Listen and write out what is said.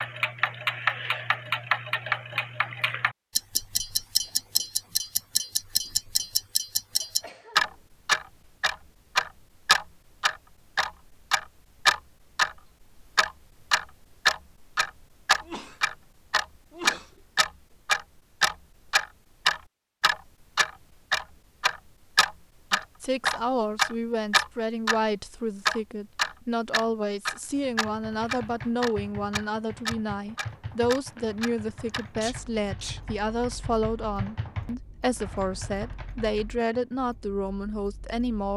6 hours we went spreading wide through the thicket, not always seeing one another but knowing one another to be nigh. Those that knew the thicket best led, the others followed on. And, as aforesaid, they dreaded not the Roman host any more